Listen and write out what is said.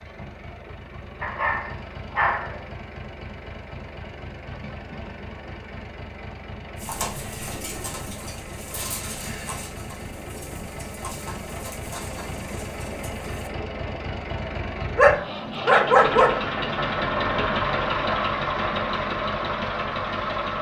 (no speech)